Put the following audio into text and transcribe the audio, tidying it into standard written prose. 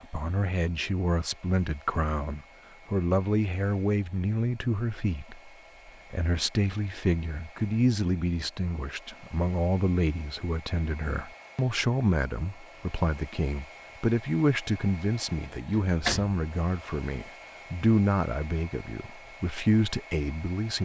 Upon her head she wore a splendid crown, her lovely hair waved nearly to her feet, and her stately figure could easily be distinguished among all the ladies who attended her. "I will show, madam," replied the King; "but if you wish to convince me that you have some regard for me, do not, I beg of you, refuse to aid Bellissima."